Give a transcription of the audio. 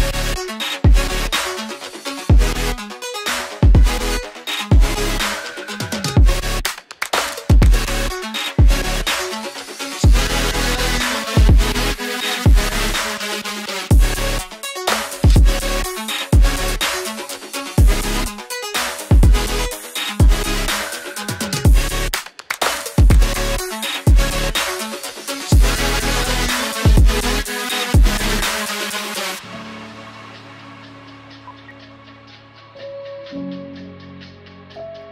(no speech)